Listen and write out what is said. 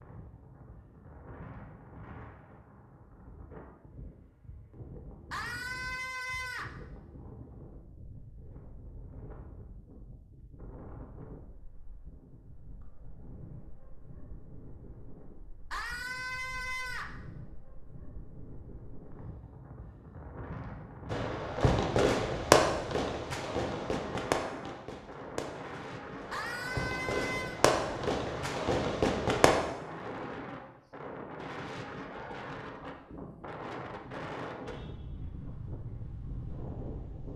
(no speech)